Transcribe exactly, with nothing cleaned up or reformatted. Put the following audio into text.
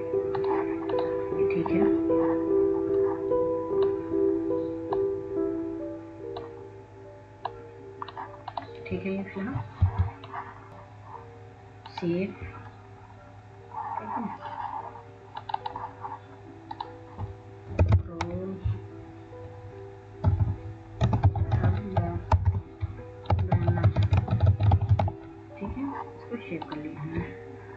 ठीक है। ठीक है, ये फिर सेव, ठीक है, रोल ठीक है, इसको सेव कर लिया हमने।